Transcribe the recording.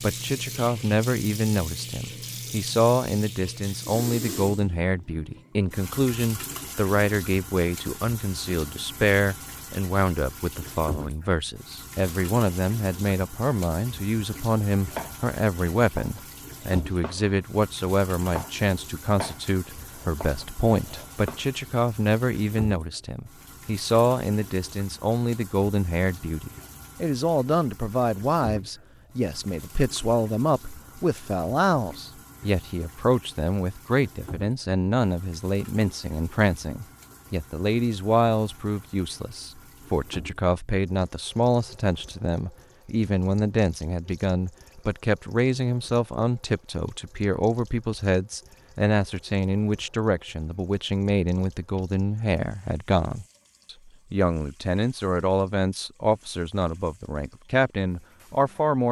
But Chichikov never even noticed him. He saw in the distance only the golden-haired beauty. In conclusion, the writer gave way to unconcealed despair and wound up with the following verses. Every one of them had made up her mind to use upon him her every weapon, and to exhibit whatsoever might chance to constitute her best point. But Chichikov never even noticed him. He saw in the distance only the golden-haired beauty. It is all done to provide wives. Yes, may the pit swallow them up with foul owls. Yet he approached them with great diffidence, and none of his late mincing and prancing. Yet the lady's wiles proved useless, for Chichikov paid not the smallest attention to them, even when the dancing had begun, but kept raising himself on tiptoe to peer over people's heads and ascertain in which direction the bewitching maiden with the golden hair had gone. Young lieutenants, or at all events officers not above the rank of captain, are far more